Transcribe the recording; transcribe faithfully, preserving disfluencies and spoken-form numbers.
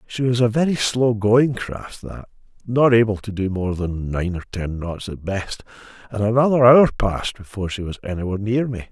She was a very slow-going craft, that, not able to do more than nine or ten knots at best, and another hour passed before she was anywhere near me.